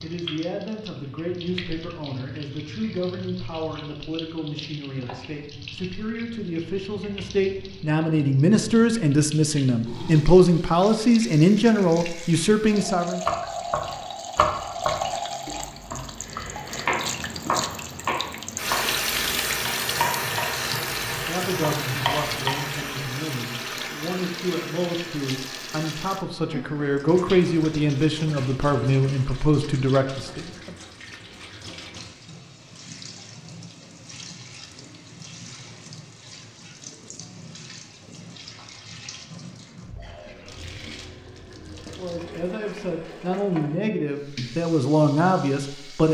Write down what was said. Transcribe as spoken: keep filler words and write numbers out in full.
It is the advent of the great newspaper owner as the true governing power in the political machinery of the state, superior to the officials in the state, nominating ministers and dismissing them, imposing policies and, in general, usurping sovereignty. One or two at most who, on top of such a career, go crazy with the ambition of the parvenu and propose to direct the state. Well, as I have said, not only negative, that was long obvious,